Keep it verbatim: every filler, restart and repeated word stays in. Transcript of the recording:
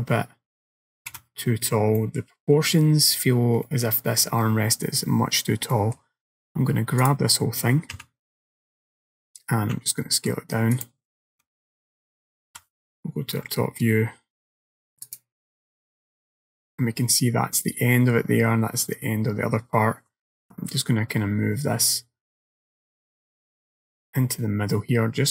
a bit too tall. The proportions feel as if this armrest is much too tall. I'm going to grab this whole thing and I'm just going to scale it down. We'll go to our top view and we can see that's the end of it there, and that's the end of the other part. I'm just going to kind of move this into the middle here just